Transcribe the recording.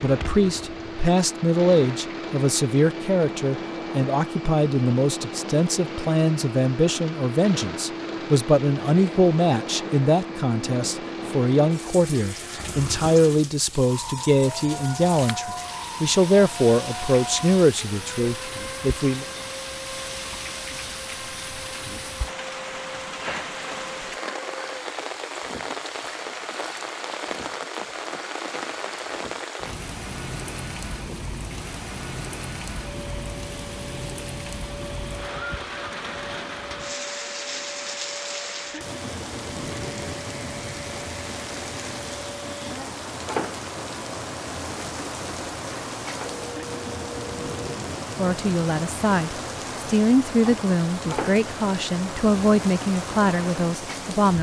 but a priest past middle age, of a severe character, and occupied in the most extensive plans of ambition or vengeance, was but an unequal match in that contest for a young courtier, entirely disposed to gaiety and gallantry. We shall therefore approach nearer to the truth if we... to Yoletta's side, stealing through the gloom with great caution to avoid making a clatter with those abominable